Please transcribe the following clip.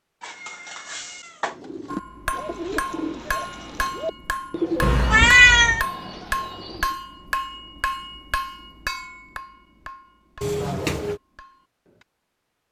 (no speech)